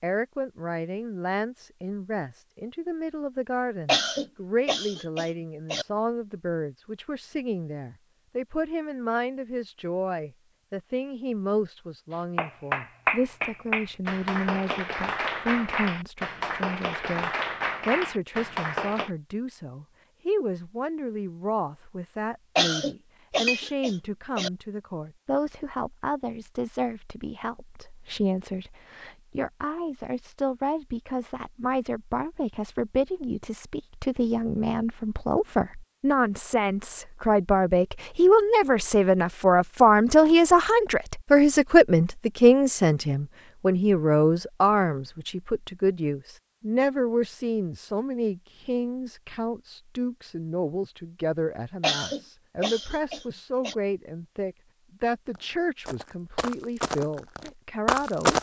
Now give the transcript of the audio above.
Eric went riding, lance in rest, into the middle of the garden, greatly delighting in the song of the birds which were singing there. They put him in mind of his joy, the thing he most was longing for. This declaration made in a measured but firm tone struck the stranger's ear. When Sir Tristram saw her do so, he was wonderly wroth with that lady, and ashamed to come to the court. "Those who help others deserve to be helped," she answered. "Your eyes are still red because that miser Barbaik has forbidden you to speak to the young man from Plover." "Nonsense!" cried Barbaik. "He will never save enough for a farm till he is 100. For his equipment the king sent him, when he arose, arms which he put to good use. Never were seen so many kings, counts, dukes, and nobles together at a mass, and the press was so great and thick that the church was completely filled." Carados,